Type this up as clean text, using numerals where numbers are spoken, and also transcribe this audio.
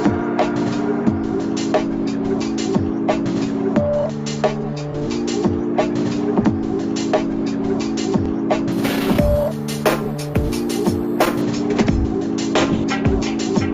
(no speech)